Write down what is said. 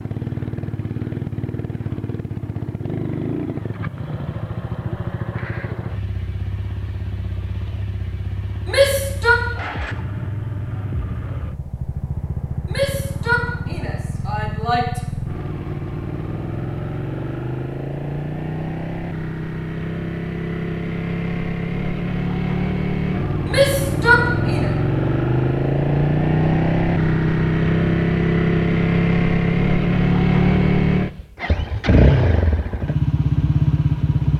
(no speech)